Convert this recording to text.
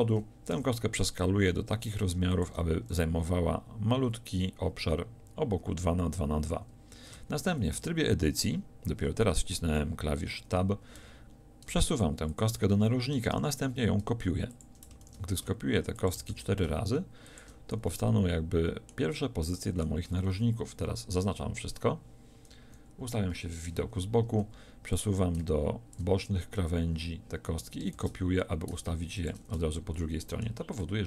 tę kostkę przeskaluję do takich rozmiarów, aby zajmowała malutki obszar o boku 2×2×2. Następnie w trybie edycji, dopiero teraz wcisnąłem klawisz Tab, przesuwam tę kostkę do narożnika, a następnie ją kopiuję. Gdy skopiuję te kostki 4 razy, to powstaną jakby pierwsze pozycje dla moich narożników. Teraz zaznaczam wszystko, ustawiam się w widoku z boku, przesuwam do bocznych krawędzi te kostki i kopiuję, aby ustawić je od razu po drugiej stronie. To powoduje,